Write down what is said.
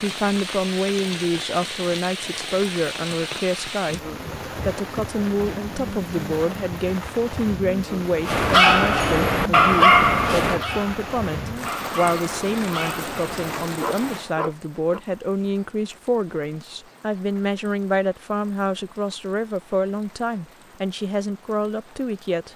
We found upon weighing these after a night's exposure under a clear sky that the cotton wool on top of the board had gained 14 grains in weight from the moisture or dew that had formed upon it, while the same amount of cotton on the underside of the board had only increased 4 grains. I've been measuring by that farmhouse across the river for a long time, and she hasn't crawled up to it yet.